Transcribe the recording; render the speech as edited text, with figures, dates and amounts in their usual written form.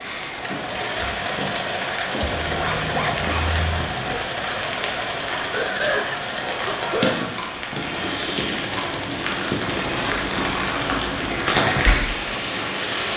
(no speech)